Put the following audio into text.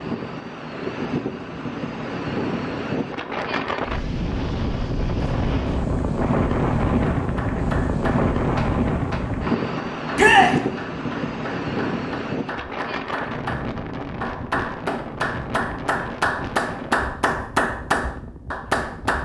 (no speech)